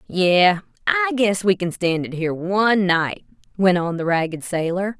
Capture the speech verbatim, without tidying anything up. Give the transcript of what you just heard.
"Yeah, I guess we can stand it here one night," went on the ragged sailor.